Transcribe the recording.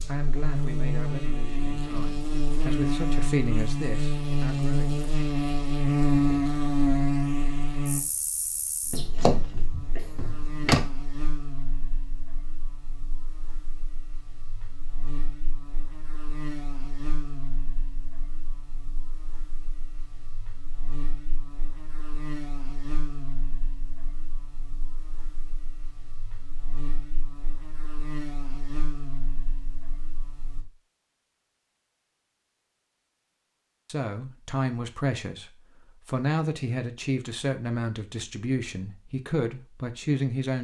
I am glad we made our resolution in time. As with such a feeling as this, our growing So, time was precious, for now that he had achieved a certain amount of distribution, he could, by choosing his own